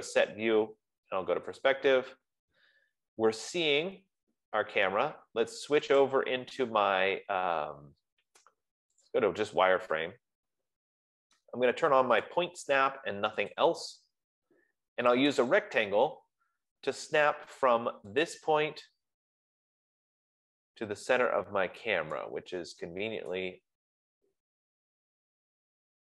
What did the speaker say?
set view, and I'll go to perspective. We're seeing our camera. Let's switch over into my, go to just wireframe. I'm going to turn on my point snap and nothing else. And I'll use a rectangle to snap from this point to the center of my camera, which is conveniently